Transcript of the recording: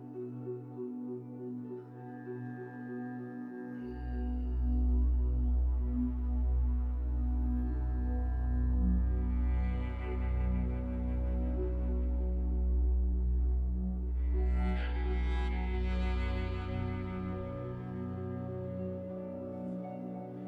(no speech)